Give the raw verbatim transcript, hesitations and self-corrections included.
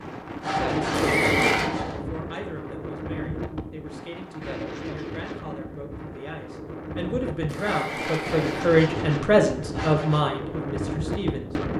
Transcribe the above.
Before either of them was married, they were skating together when your grandfather broke through the ice, and would have been drowned but for the courage and presence of mind of Mister Stevens.